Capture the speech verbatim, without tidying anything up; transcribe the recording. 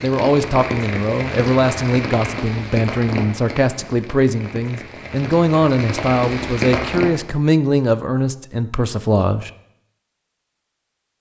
They were always talking in a row, everlastingly gossiping, bantering, and sarcastically praising things, and going on in a style which was a curious commingling of earnest and persiflage.